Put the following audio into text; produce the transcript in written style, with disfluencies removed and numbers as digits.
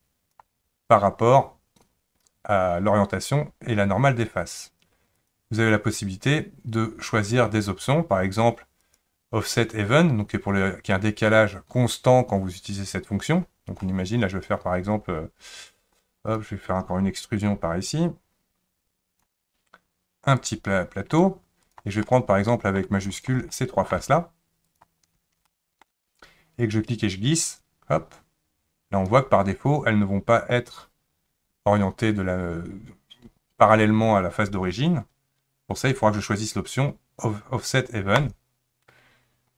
par rapport à l'orientation et la normale des faces. Vous avez la possibilité de choisir des options, par exemple Offset Even, donc qui est un décalage constant quand vous utilisez cette fonction. Donc on imagine, là je vais faire par exemple, je vais faire encore une extrusion par ici, un petit plateau, et je vais prendre par exemple avec majuscule ces 3 faces-là, et que je clique et je glisse, hop, là on voit que par défaut, elles ne vont pas être orientées parallèlement à la face d'origine. Pour ça, il faudra que je choisisse l'option Offset Even.